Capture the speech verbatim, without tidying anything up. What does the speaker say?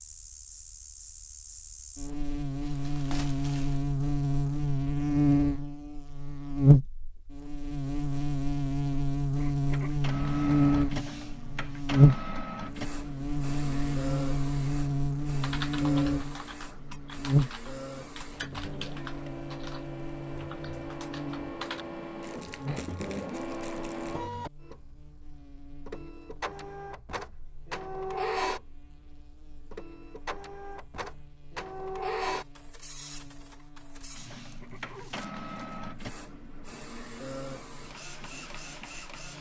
(no speech)